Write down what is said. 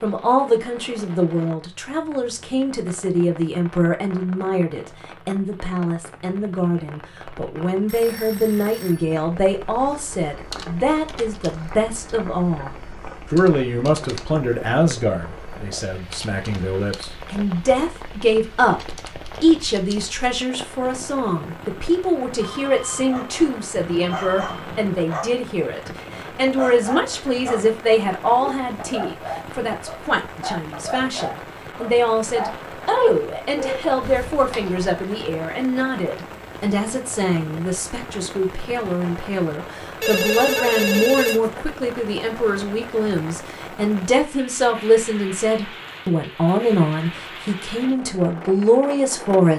From all the countries of the world, travelers came to the city of the emperor and admired it, and the palace, and the garden. But when they heard the nightingale, they all said, "That is the best of all." "Surely you must have plundered Asgard," they said, smacking their lips. And Death gave up each of these treasures for a song. The people were to hear it sing too, said the emperor, and they did hear it, and were as much pleased as if they had all had tea, for that's quite the Chinese fashion. And they all said, "Oh," and held their forefingers up in the air and nodded. And as it sang, the spectres grew paler and paler. The blood ran more and more quickly through the emperor's weak limbs, and Death himself listened and said, went on and on. He came into a glorious forest.